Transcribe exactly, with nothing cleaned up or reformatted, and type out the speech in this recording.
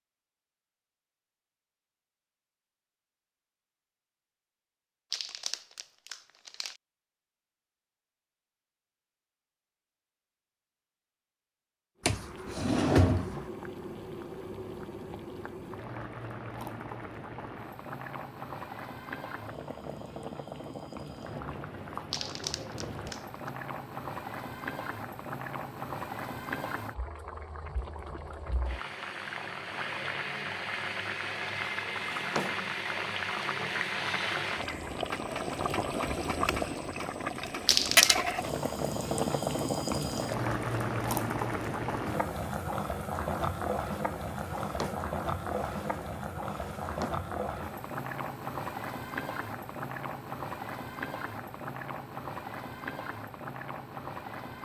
(no speech)